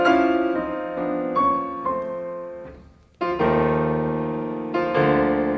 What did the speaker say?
(no speech)